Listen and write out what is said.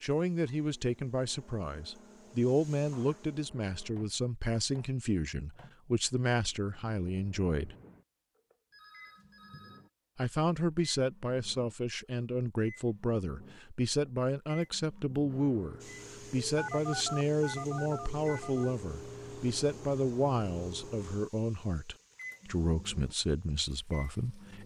Showing that he was taken by surprise, the old man looked at his master with some passing confusion, which the master highly enjoyed. I found her beset by a selfish and ungrateful brother, beset by an unacceptable wooer, beset by the snares of a more powerful lover, beset by the wiles of her own heart. "Mr. Rokesmith," said Mrs. Boffin,